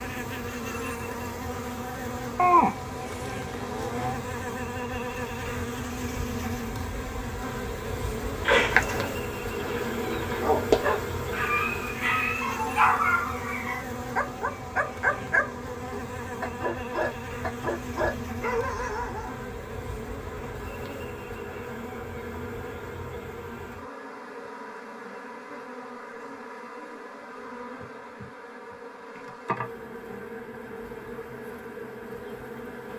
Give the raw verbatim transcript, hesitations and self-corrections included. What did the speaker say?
(no speech)